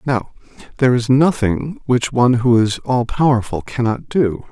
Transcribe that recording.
Now, there is nothing which one who is all-powerful cannot do.